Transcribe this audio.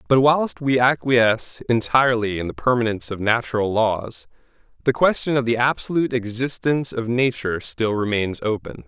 But whilst we acquiesce entirely in the permanence of natural laws, the question of the absolute existence of nature still remains open.